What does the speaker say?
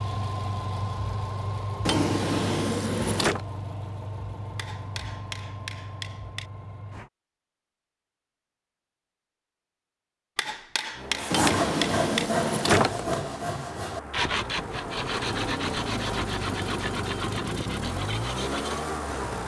(no speech)